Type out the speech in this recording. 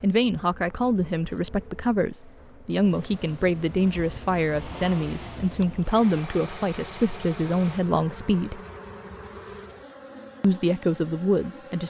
In vain, Hawkeye called to him to respect the covers. The young Mohican braved the dangerous fire of his enemies, and soon compelled them to a fight as swift as his own headlong speed. He used the echoes of the woods, and to